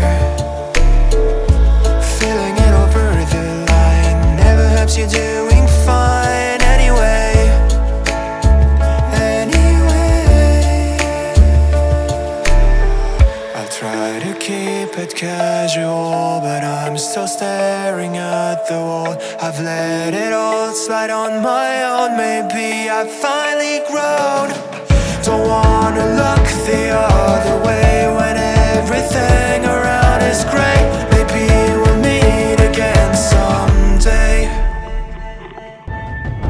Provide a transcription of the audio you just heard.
Filling it over the line never helps you doing fine anyway. I'll try to keep it casual, but I'm still staring at the wall. I've let it all slide on my own. Maybe I've finally grown. Don't wanna look the other way when everything around is great. Maybe we'll meet again someday.